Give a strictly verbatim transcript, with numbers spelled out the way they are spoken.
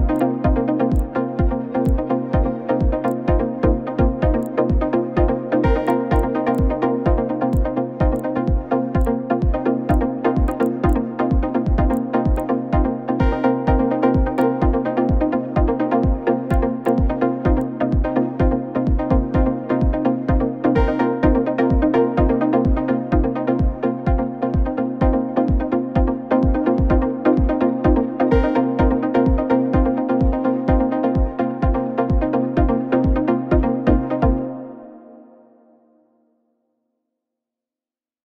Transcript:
(no speech)